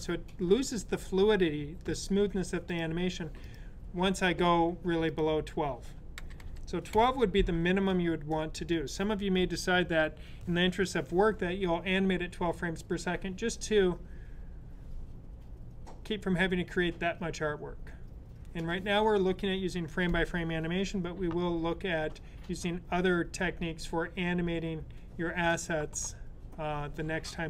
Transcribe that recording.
So it loses the fluidity, the smoothness of the animation once I go really below 12. So 12 would be the minimum you would want to do. Some of you may decide that in the interest of work that you'll animate at 12 frames per second just to keep from having to create that much artwork. And right now we're looking at using frame-by-frame animation, but we will look at using other techniques for animating your assets the next time